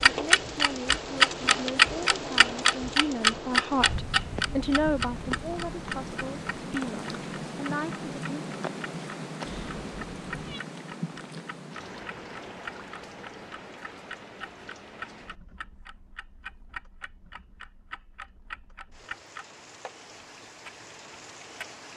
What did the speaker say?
next morning Philip had moved all the flowers in Greenland by heart, and to know about them all that is possible to be like. The night was a beautiful.